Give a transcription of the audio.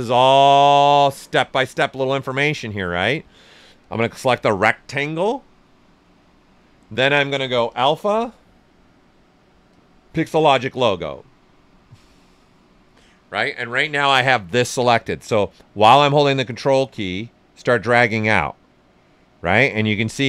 This is all step-by-step little information here, right? I'm going to select the rectangle. Then I'm going to go alpha, Pixelogic logo. Right? And right now I have this selected. So while I'm holding the control key, start dragging out. Right? And you can see